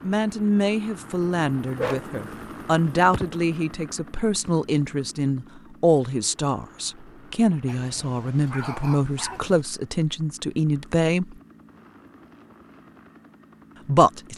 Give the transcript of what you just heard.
Manton may have philandered with her. Undoubtedly, he takes a personal interest in all his stars. Kennedy, I saw, remembered the promoter's close attentions to Enid Fay. But